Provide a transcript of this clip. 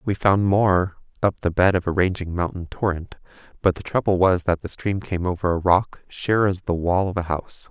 We found more up the bed of a raging mountain torrent, but the trouble was that the stream came over a rock sheer as the wall of a house.